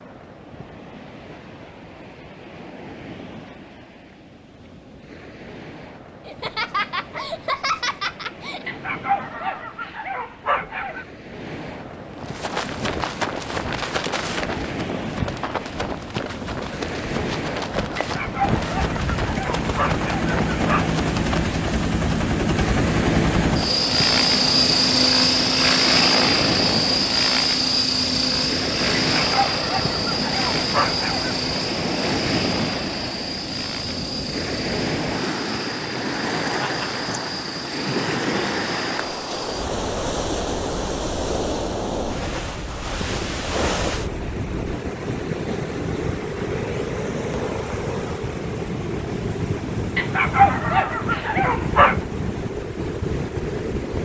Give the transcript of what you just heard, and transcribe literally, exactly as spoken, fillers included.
(no speech)